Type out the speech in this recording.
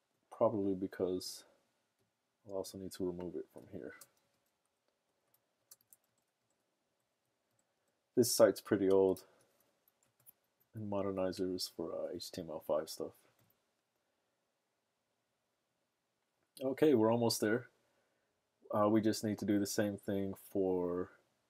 probably because I'll also need to remove it from here. This site's pretty old in modernizers for HTML5 stuff. Okay, we're almost there. We just need to do the same thing for